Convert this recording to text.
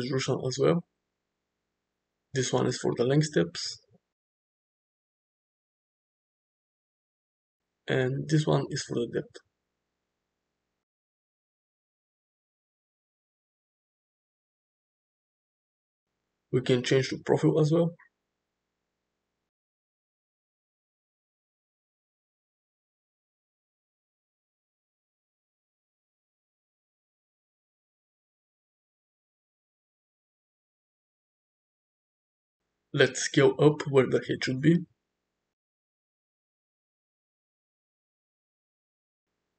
resolution as well. This one is for the link steps, and this one is for the depth. We can change to profile as well. Let's scale up where the head should be.